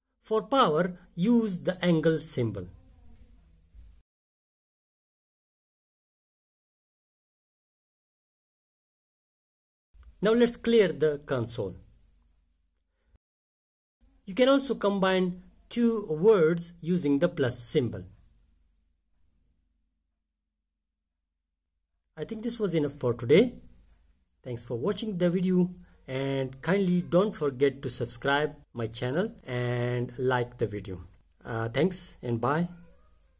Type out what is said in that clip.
For power, use the angle symbol. Now let's clear the console. You can also combine two words using the plus symbol. I think this was enough for today. Thanks for watching the video, and kindly don't forget to subscribe my channel and like the video. Thanks and bye.